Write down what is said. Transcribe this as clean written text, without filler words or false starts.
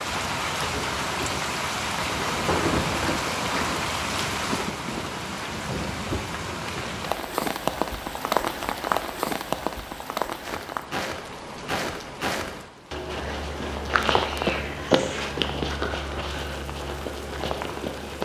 (no speech)